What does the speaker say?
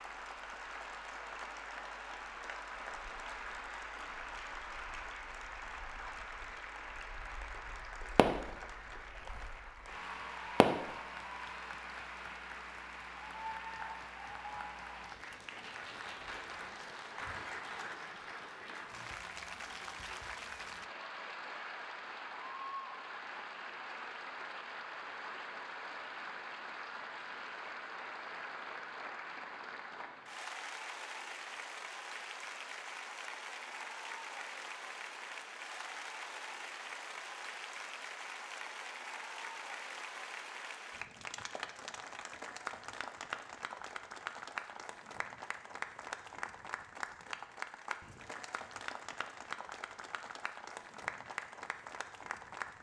(no speech)